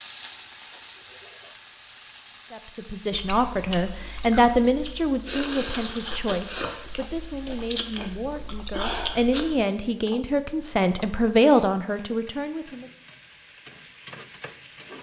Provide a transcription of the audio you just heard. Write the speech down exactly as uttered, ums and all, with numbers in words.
Accept the position offered her, and that the minister would soon repent his choice; but this only made him the more eager, and in the end he gained her consent and prevailed on her to return with him.